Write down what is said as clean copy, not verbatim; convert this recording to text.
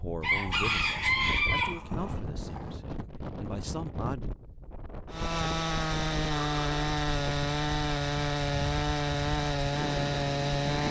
poor of own giving, have to account for this secrecy, and by some odd